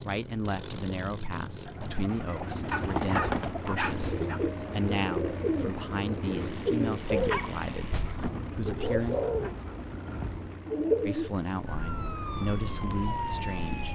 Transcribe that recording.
right and left of the narrow pass between the oaks were dense bushes, and now from behind these a female figure glided, whose appearance graceful in outline, noticeably strange